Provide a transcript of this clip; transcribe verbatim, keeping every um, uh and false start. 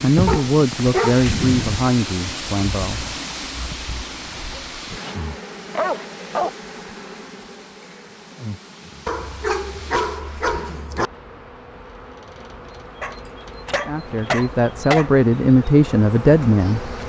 I know the woods look very free behind you, Flambeau. Actor gave that celebrated imitation of a dead man.